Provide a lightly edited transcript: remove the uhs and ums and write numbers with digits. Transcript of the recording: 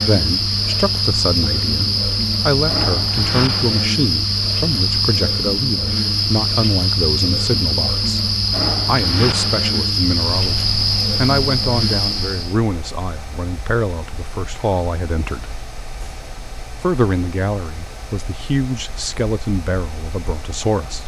Then, struck with a sudden idea, I left her and turned to a machine from which projected a lever, not unlike those in the signal box. I am no specialist in mineralogy, and I went on down a very ruinous aisle running parallel to the first hall I had entered. Further in the gallery was the huge skeleton barrel of a brontosaurus.